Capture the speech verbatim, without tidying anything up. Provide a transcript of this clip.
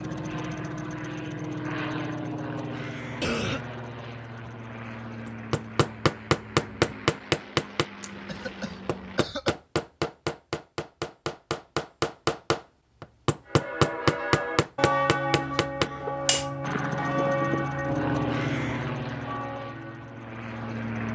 (no speech)